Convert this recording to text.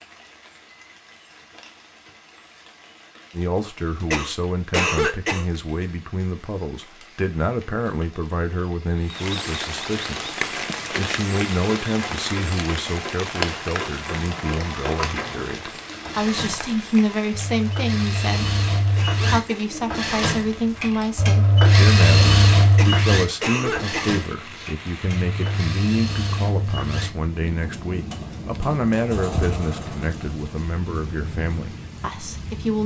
The Ulster, who was so intent on picking his way between the puddles, did not apparently provide her with any food for suspicion, as she made no attempt to see who was so carefully sheltered beneath the umbrella he carried. "I was just thinking the very same thing," he said. "How could you sacrifice everything for my sake?" "Dear madam, we shall esteem it a favour if you can make it convenient to call upon us one day next week, upon a matter of business connected with a member of your family." "Yes, if you will